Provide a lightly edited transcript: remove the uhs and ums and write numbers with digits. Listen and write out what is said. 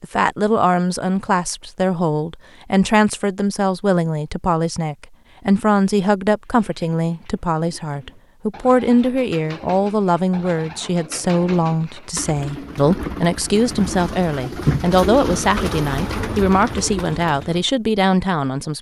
The fat little arms unclasped their hold and transferred themselves willingly to Polly's neck, and Phronsie hugged up comfortingly to Polly's heart, who poured into her ear all the loving words she had so longed to say. And excused himself early, and although it was Saturday night, he remarked as he went out that he should be downtown on some